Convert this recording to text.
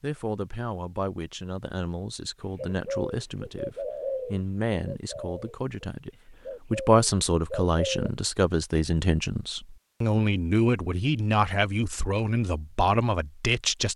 Therefore, the power by which in other animals is called the natural estimative, in man is called the cogitative, which by some sort of collation discovers these intentions. Only knew it, would he not have you thrown into the bottom of a ditch just